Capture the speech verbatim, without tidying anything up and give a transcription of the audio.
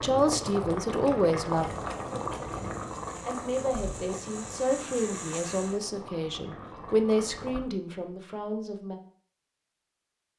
Charles Stevens had always loved and never had they seemed so friendly as on this occasion, when they screened him from the frowns of man.